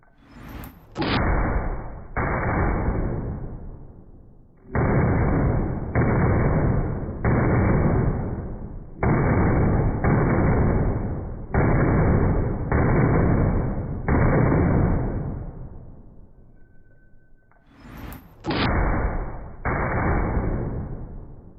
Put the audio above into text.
(no speech)